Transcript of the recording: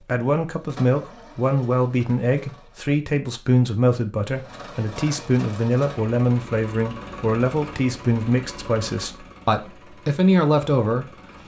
Add 1 cup of milk, 1 well-beaten egg, 3 tablespoons of melted butter, and a teaspoon of vanilla or lemon flavoring, or a level teaspoon of mixed spices. But if any are left over,